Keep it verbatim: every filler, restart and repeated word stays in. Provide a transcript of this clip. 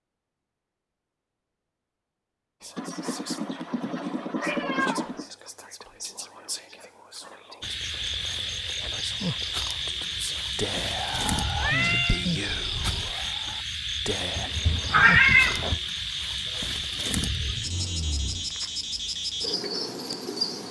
(no speech)